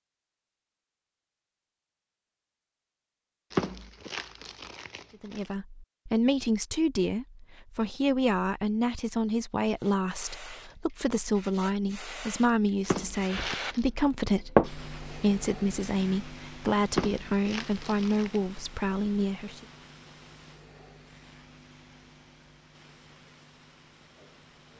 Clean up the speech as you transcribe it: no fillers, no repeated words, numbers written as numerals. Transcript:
than ever, and meetings too, dear, for here we are, and Nat is on his way at last. Look for the silver lining, as Mamma used to say, and be comforted," answered Mrs. Amy, glad to be at home and find no wolves prowling near her.